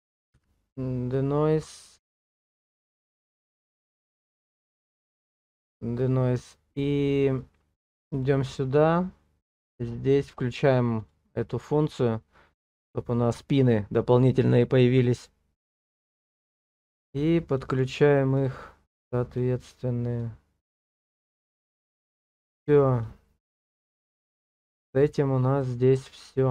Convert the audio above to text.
The noise. И идем сюда. Здесь включаем эту функцию, чтобы у нас пины дополнительные появились. И подключаем их соответственные. Все. С этим у нас здесь все.